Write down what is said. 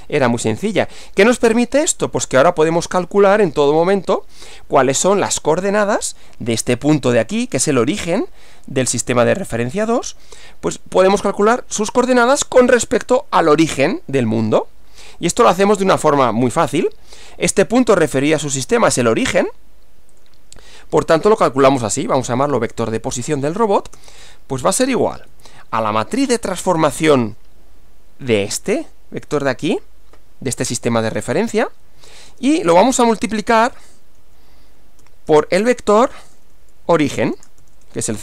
era muy sencilla. ¿Qué nos permite esto? Pues que ahora podemos calcular en todo momento cuáles son las coordenadas de este punto de aquí, que es el origen del sistema de referencia 2, pues podemos calcular sus coordenadas con respecto al origen del mundo. Y esto lo hacemos de una forma muy fácil. Este punto referido a su sistema es el origen, por tanto lo calculamos así, vamos a llamarlo vector de posición del robot, pues va a ser igual a la matriz de transformación de este vector de aquí, de este sistema de referencia, y lo vamos a multiplicar por el vector origen, que es el